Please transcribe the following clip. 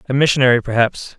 A missionary, perhaps.